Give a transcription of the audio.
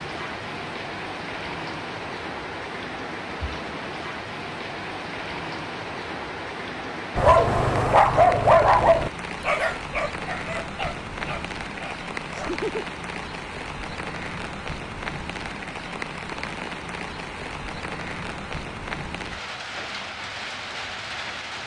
(no speech)